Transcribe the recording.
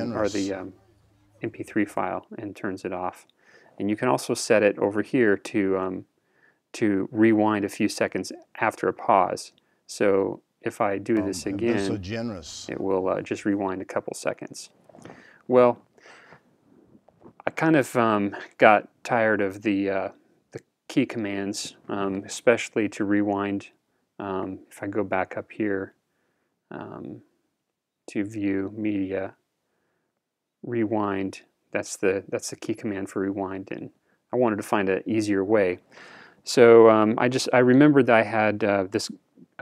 or the MP3 file and turns it off. And you can also set it over here to rewind a few seconds after a pause. So if I do this again, so generous. It will just rewind a couple seconds. Well, I kind of got tired of the key commands, especially to rewind. If I go back up here to view media, rewind, that's the key command for rewind, and I wanted to find an easier way. So I remembered that I had this